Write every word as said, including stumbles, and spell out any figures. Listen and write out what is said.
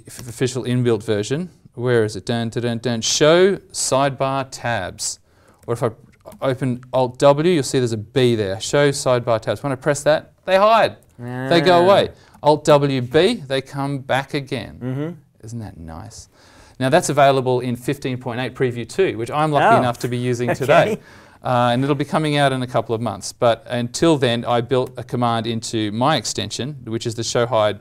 official inbuilt version. Where is it? Dun, dun, dun, dun. Show sidebar tabs. Or if I open Alt W, you'll see there's a B there. Show sidebar tabs. When I press that, they hide. Ah. They go away. Alt W B, they come back again. Mm-hmm. Isn't that nice? Now that's available in fifteen point eight Preview two, which I'm lucky oh. enough to be using okay. today. Uh, and it'll be coming out in a couple of months. But until then, I built a command into my extension, which is the show hide